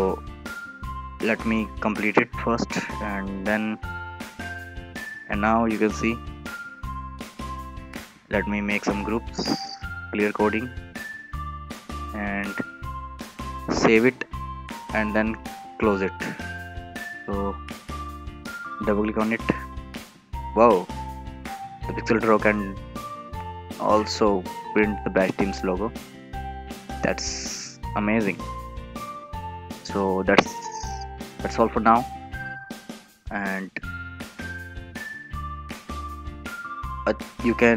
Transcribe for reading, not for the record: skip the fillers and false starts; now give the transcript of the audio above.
So let me complete it first, and now you can see, let me make some groups, clear coding, and save it and then close it. So double click on it. Wow, the Pixel Draw can also print the Bash Teams logo. That's amazing. So that's all for now, and you can